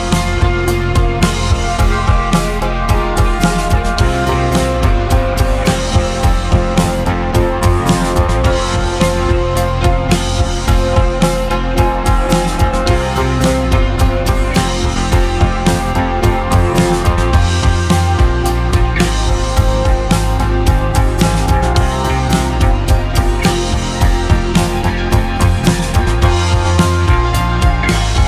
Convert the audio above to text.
(no speech)